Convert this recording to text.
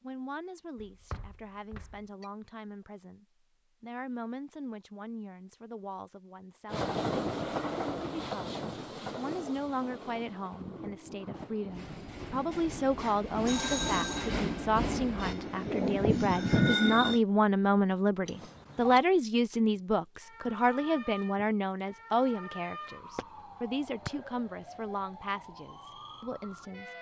When one is released after having spent a long time in prison, there are moments in which one yearns for the walls of one's cell, because one is no longer quite at home in a state of freedom, probably so called owing to the fact that the exhausting hunt after daily bread does not leave one a moment of liberty. The letters used in these books could hardly have been what are known as Ogham characters, for these are too cumbrous for long passages. For instance,